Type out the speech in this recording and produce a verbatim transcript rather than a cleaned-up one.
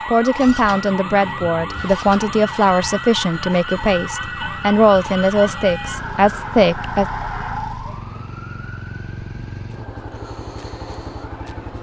Pour the compound on the breadboard with a quantity of flour sufficient to make a paste, and roll it in little sticks, as thick as